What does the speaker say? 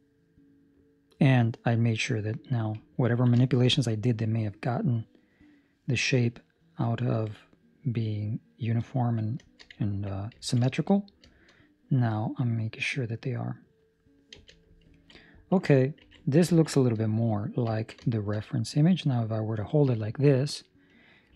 And I made sure that now whatever manipulations I did, they may have gotten the shape out of being uniform and symmetrical. Now I'm making sure that they are. Okay, this looks a little bit more like the reference image. Now if I were to hold it like this,